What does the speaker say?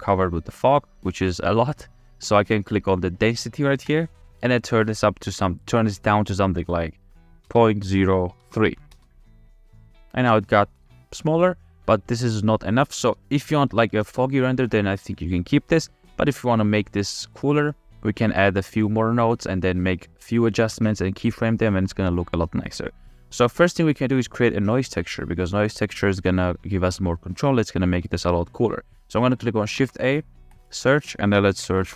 covered with the fog, which is a lot. So I can click on the density right here and then turn this down to something like 0.03. And now it got smaller, but this is not enough. So if you want like a foggy render, then I think you can keep this. But if you want to make this cooler, we can add a few more nodes and then make a few adjustments and keyframe them, and it's going to look a lot nicer. So first thing we can do is create a noise texture, because noise texture is going to give us more control. It's going to make this a lot cooler. So I'm going to click on Shift A, search, and then let's search